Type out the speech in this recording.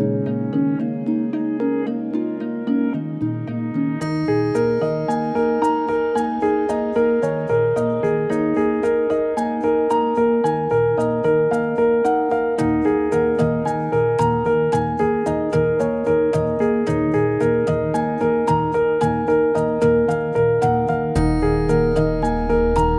(no speech)